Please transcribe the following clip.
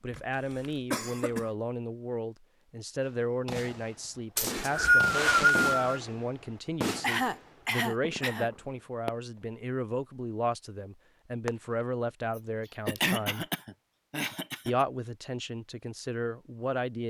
But if Adam and Eve, when they were alone in the world, instead of their ordinary night's sleep, had passed the whole 24 hours in one continuous sleep, the duration of that 24 hours had been irrevocably lost to them and been forever left out of their account of time. He ought with attention to consider what idea